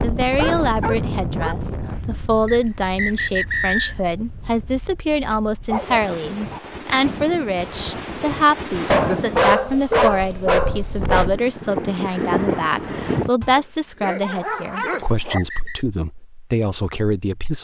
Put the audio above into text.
The very elaborate headdress, the folded diamond-shaped French hood, has disappeared almost entirely. And for the rich, the half-loop, slit back from the forehead with a piece of velvet or silk to hang down the back, will best describe the headgear. Questions put to them. They also carried the epistle.